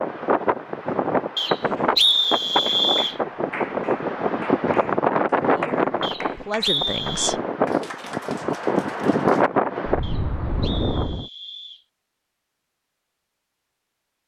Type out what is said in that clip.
Pleasant things.